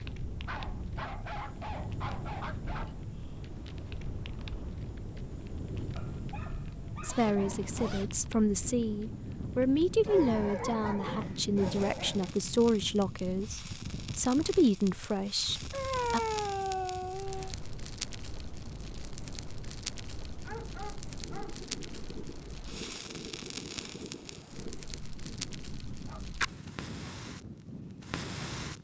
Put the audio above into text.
Various exhibits from the sea were immediately lowered down the hatch in the direction of the storage lockers, some to be eaten fresh.